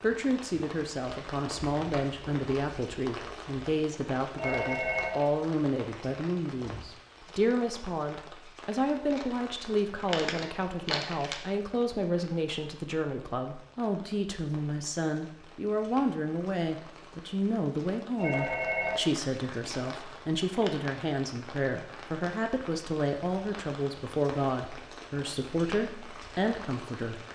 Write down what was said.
Gertrude seated herself upon a small bench under the apple tree and gazed about the garden, all illuminated by the moonbeams. Dear Miss Pond, as I have been obliged to leave college on account of my health, I enclose my resignation to the German Club. Oh, Dieterle, my son, you are wandering away, but you know the way home, she said to herself, and she folded her hands in prayer, for her habit was to lay all her troubles before God, her supporter and comforter.